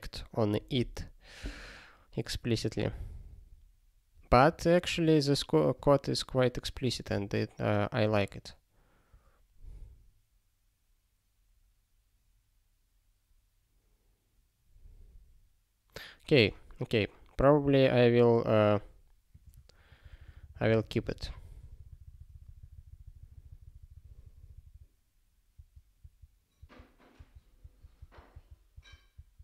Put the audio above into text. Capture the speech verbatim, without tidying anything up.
on it explicitly. But actually this co code is quite explicit, and it, uh, I like it. Okay, okay. Probably I will uh, I will keep it.